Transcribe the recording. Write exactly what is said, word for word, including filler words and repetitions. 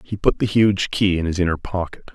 He put the huge key in his inner pocket.